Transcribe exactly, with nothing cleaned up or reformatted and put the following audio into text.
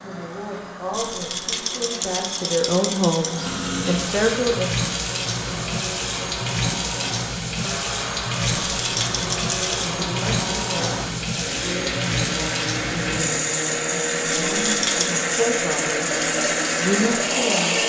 remove all goods peacefully back to their own homes and settle in into the uncivilized United States. One of the forefathers, Nina Simone,